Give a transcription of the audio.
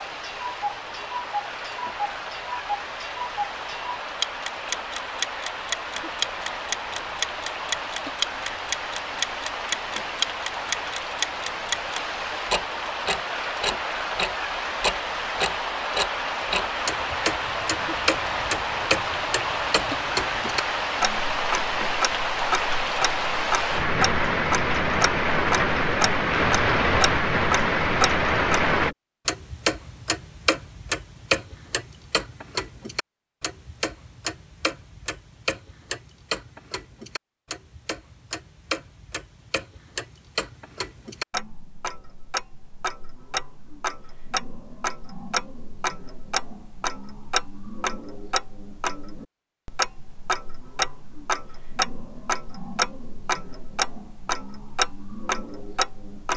(no speech)